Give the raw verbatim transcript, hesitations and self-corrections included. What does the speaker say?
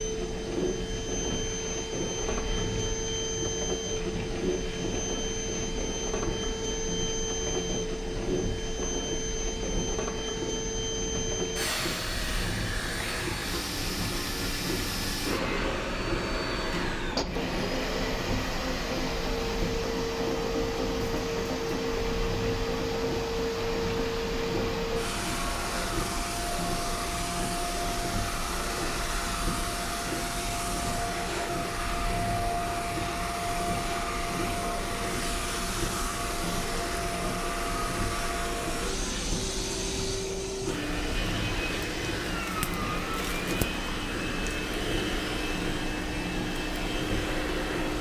(no speech)